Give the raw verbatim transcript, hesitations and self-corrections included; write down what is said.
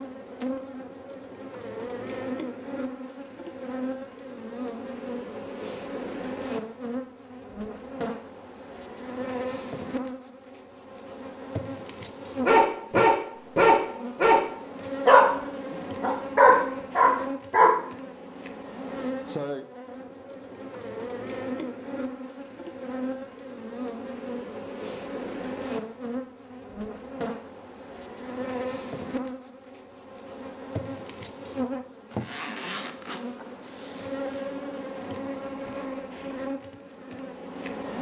So